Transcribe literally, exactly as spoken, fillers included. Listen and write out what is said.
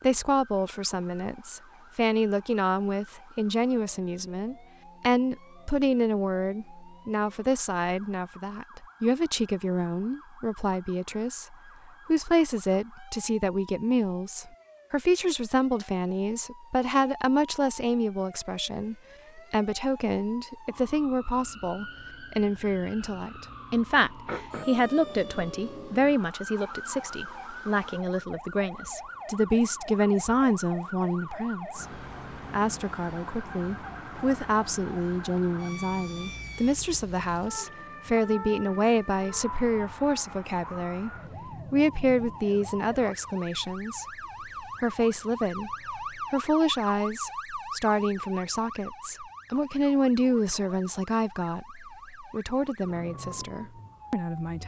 They squabbled for some minutes, Fanny looking on with ingenuous amusement, and putting in a word, now for this side, now for that. "You have a cheek of your own," replied Beatrice. "Whose place is it to see that we get meals?" Her features resembled Fanny's, but had a much less amiable expression, and betokened, if the thing were possible, an inferior intellect. In fact, he had looked at twenty very much as he looked at sixty, lacking a little of the greyness. "Did the beast give any signs of wanting to prance?" asked Ricardo quickly, with absolutely genuine anxiety. The mistress of the house, fairly beaten away by superior force of vocabulary, reappeared with these and other exclamations, her face livid, her foolish eyes starting from their sockets. "And what can anyone do with servants like I've got?" retorted the married sister. "Out of my